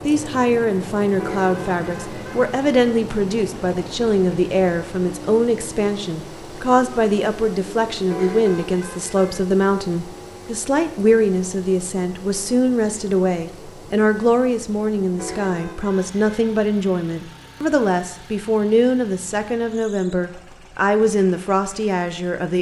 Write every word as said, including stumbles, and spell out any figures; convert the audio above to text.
These higher and finer cloud fabrics were evidently produced by the chilling of the air from its own expansion, caused by the upward deflection of the wind against the slopes of the mountain. The slight weariness of the ascent was soon rested away, and our glorious morning in the sky promised nothing but enjoyment. Nevertheless, before noon of the second of November, I was in the frosty azure of the